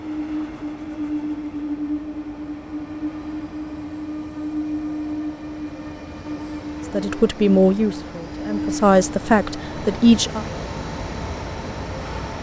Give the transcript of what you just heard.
That it would be more useful to emphasize the fact that each